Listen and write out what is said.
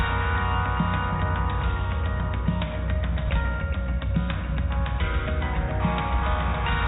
(no speech)